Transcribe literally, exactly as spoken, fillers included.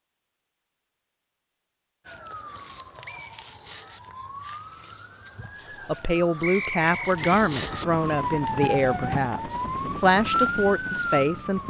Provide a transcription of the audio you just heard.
A pale blue cap or garment thrown up into the air, perhaps, flashed athwart the space and